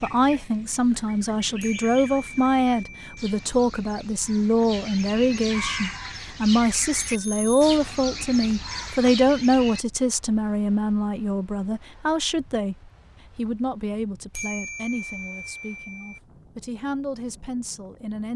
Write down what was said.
But I think sometimes I shall be drove off my head with the talk about this law and irrigation, and my sisters lay all the fault to me, for they don't know what it is to marry a man like your brother. How should they? He would not be able to play at anything worth speaking of, but he handled his pencil in an